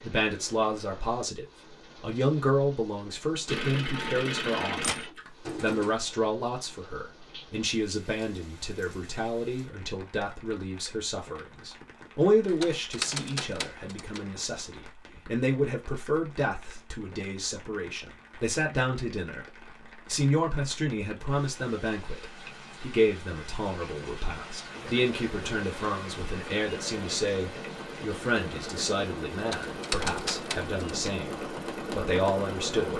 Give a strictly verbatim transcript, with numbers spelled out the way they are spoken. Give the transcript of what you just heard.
The bandit's laws are positive. A young girl belongs first to him who carries her off. Then the rest draw lots for her, and she is abandoned to their brutality until death relieves her sufferings. Only their wish to see each other had become a necessity, and they would have preferred death to a day's separation. They sat down to dinner. Signor Pastrini had promised them a banquet. He gave them a tolerable repast. The innkeeper turned to Franz with an air that seemed to say, "Your friend is decidedly mad, perhaps have done the same." But they all understood what